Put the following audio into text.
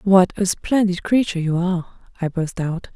"What a splendid creature you are!" I burst out.